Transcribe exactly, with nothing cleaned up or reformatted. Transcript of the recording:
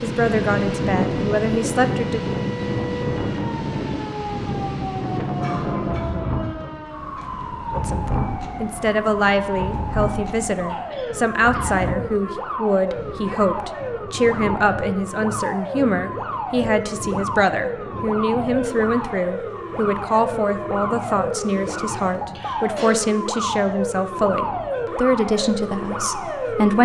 his brother gone into bed, and whether he slept or didn't. Something. Instead of a lively, healthy visitor, some outsider who would, he hoped, cheer him up in his uncertain humor, he had to see his brother, who knew him through and through, who would call forth all the thoughts nearest his heart, would force him to show himself fully. Third addition to the house, and when